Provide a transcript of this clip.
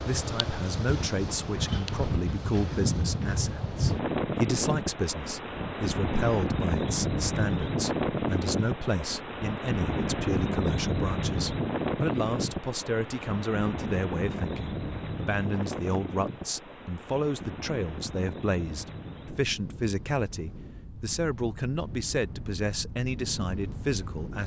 This type has no traits which can properly be called business assets. He dislikes business, is repelled by its standards, and has no place in any of its purely commercial branches. But at last, posterity comes around to their way of thinking, abandons the old ruts, and follows the trails they have blazed. Deficient physicality, the cerebral cannot be said to possess any decided physical